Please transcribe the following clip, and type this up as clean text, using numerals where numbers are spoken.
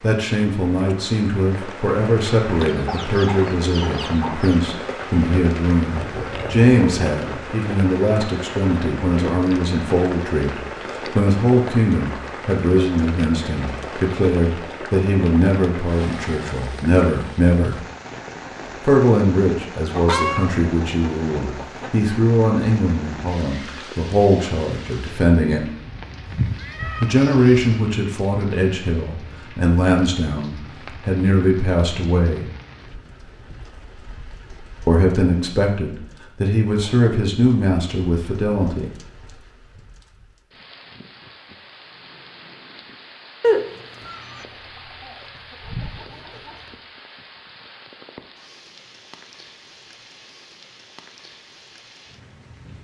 That shameful night seemed to have forever separated the perjured Basilio from the prince whom he had ruined. James had, even in the last extremity, when his army was in full retreat, when his whole kingdom had risen against him, declared that he would never pardon Churchill. Never, never. Fertile and rich as was the country which he ruled, he threw on England and Holland the whole charge of defending it. The generation which had fought at Edge Hill and Lansdowne had nearly passed away, or had been expected that he would serve his new master with fidelity.